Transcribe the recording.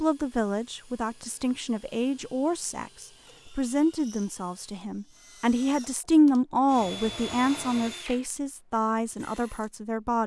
people of the village, without distinction of age or sex, presented themselves to him, and he had to sting them all with the ants on their faces, thighs, and other parts of their bodies.